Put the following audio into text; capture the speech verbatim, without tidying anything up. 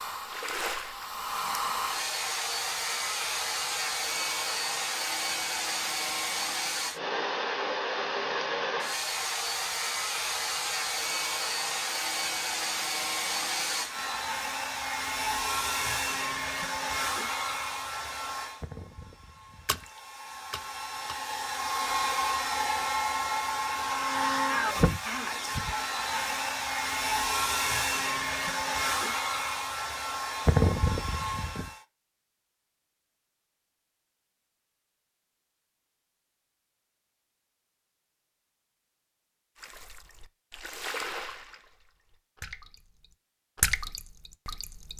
(no speech)